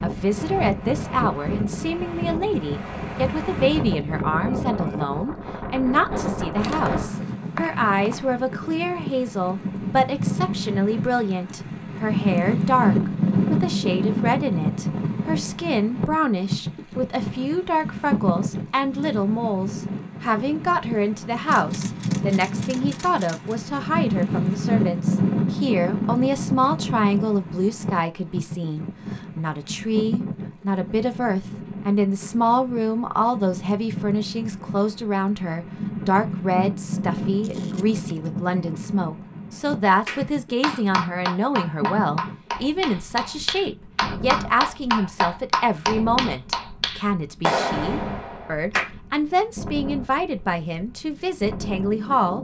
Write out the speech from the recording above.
A visitor at this hour, and seemingly a lady, yet with a baby in her arms and alone, and not to see the house. Her eyes were of a clear hazel, but exceptionally brilliant, her hair dark, with a shade of red in it, her skin brownish, with a few dark freckles and little moles. Having got her into the house, the next thing he thought of was to hide her from the servants. Here only a small triangle of blue sky could be seen, not a tree, not a bit of earth, and in the small room all those heavy furnishings closed around her, dark red, stuffy, greasy with London smoke, so that with his gazing on her and knowing her well, even in such a shape, yet asking himself at every moment, can it be she? And thence being invited by him to visit Tangley Hall,